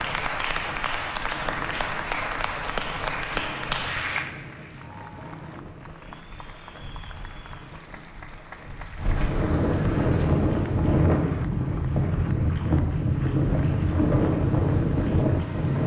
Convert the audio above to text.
(no speech)